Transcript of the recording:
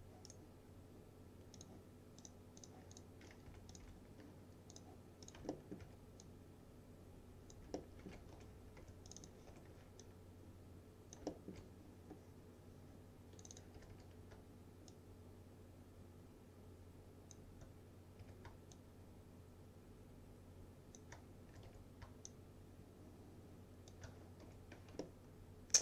(no speech)